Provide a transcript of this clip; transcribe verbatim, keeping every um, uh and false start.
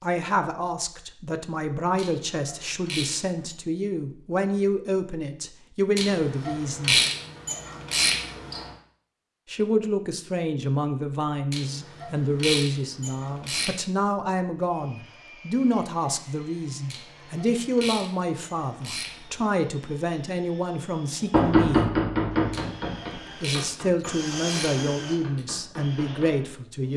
I have asked that my bridal chest should be sent to you. When you open it, you will know the reason. She would look strange among the vines and the roses now. But now I am gone. Do not ask the reason. And if you love my father, try to prevent anyone from seeking me. Is it still to remember your rudeness and be grateful to you?